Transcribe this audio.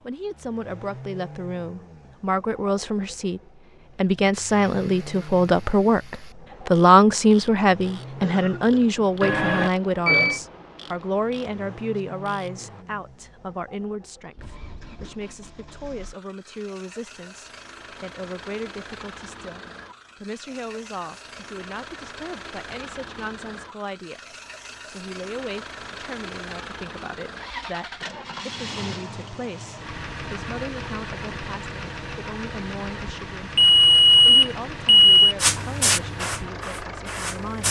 When he had somewhat abruptly left the room, Margaret rose from her seat and began silently to fold up her work. The long seams were heavy and had an unusual weight from her languid arms. Our glory and our beauty arise out of our inward strength, which makes us victorious over material resistance and over greater difficulty still. But Mr. Hale resolved that he would not be disturbed by any such nonsensical idea. So he lay awake, determining not to think about it, that, if this interview took place, his mother's account of what passed to him could only annoy and chagrin him, though he would all the time be aware of the color which he received was passing through her mind.